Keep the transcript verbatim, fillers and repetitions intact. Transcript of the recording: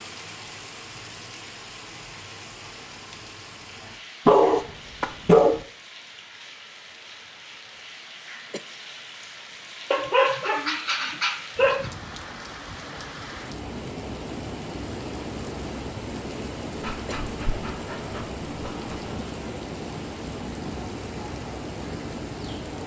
(no speech)